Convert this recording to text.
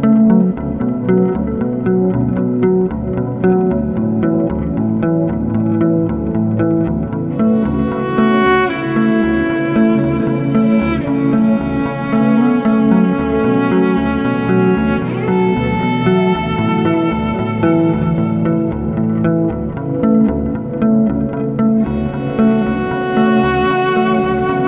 (no speech)